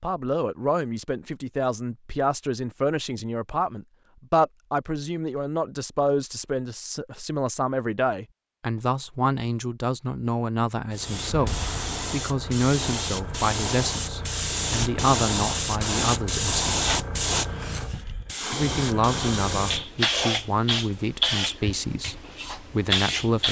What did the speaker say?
Parbleu, at Rome you spent 50,000 piastres in furnishings in your apartment, but I presume that you are not disposed to spend a similar sum every day. And thus one angel does not know another as himself, because he knows himself by his essence, and the other not by the other's essence. Everything loves another which is one with it in species, with a natural effect.